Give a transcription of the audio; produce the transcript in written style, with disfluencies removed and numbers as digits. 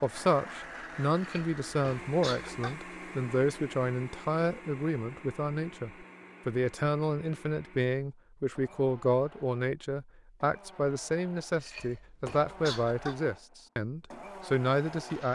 Of such, none can be discerned more excellent than those which are in entire agreement with our nature. For the eternal and infinite being, which we call God or nature, acts by the same necessity as that whereby it exists, and so neither does he act